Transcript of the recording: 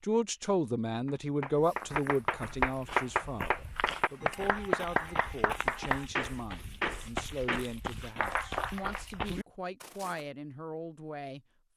George told the man that he would go up to the wood cutting after his father, but before he was out of the court he changed his mind and slowly entered the house. She wants to be quite quiet in her old way,